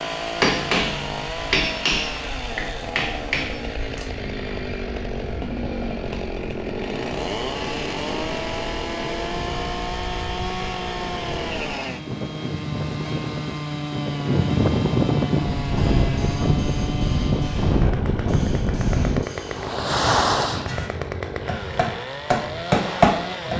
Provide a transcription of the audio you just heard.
(no speech)